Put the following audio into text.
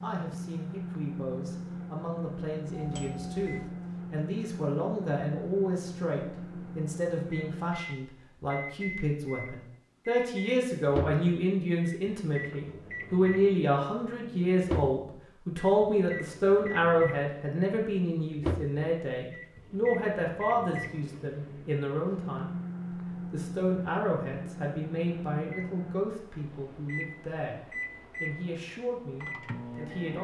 I have seen hickory bows among the Plains Indians too, and these were longer and always straight, instead of being fashioned like Cupid's weapon. 30 years ago I knew Indians intimately, who were nearly 100 years old, who told me that the stone arrowhead had never been in use in their day, nor had their fathers used them in their own time. The stone arrowheads had been made by little ghost people who lived there, and he assured me that he had